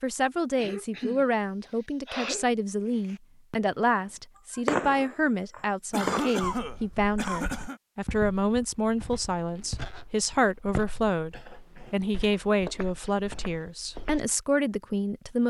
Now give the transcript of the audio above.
For several days he flew around, hoping to catch sight of Zelene, and at last, seated by a hermit outside a cave, he found her. After a moment's mournful silence, his heart overflowed, and he gave way to a flood of tears, and escorted the queen to the